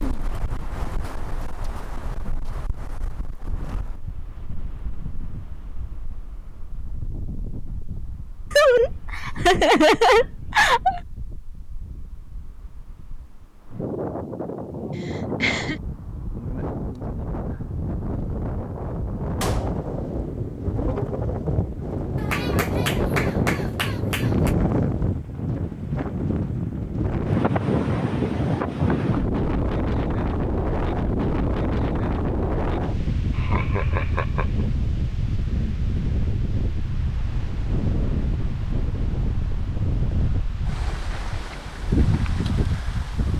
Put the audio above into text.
(no speech)